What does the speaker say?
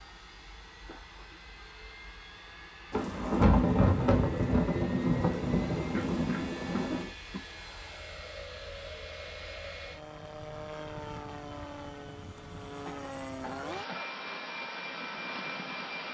(no speech)